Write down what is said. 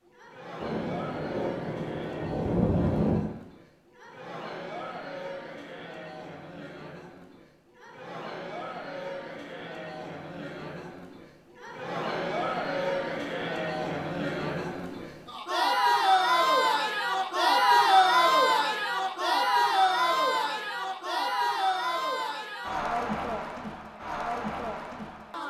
(no speech)